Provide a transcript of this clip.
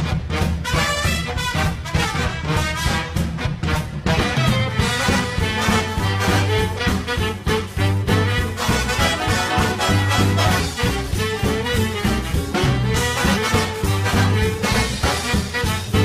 (no speech)